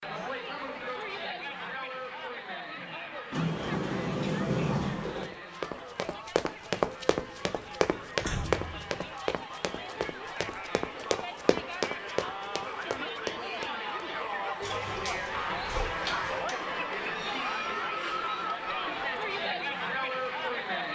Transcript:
(no speech)